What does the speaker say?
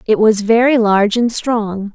It was very large and strong.